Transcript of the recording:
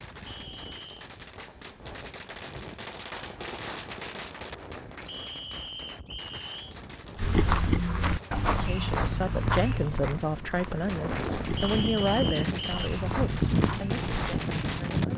Up at Jenkinson's off Tripe and Onions, and when he arrived there, he found it was a hoax, and this was Jenkinson's very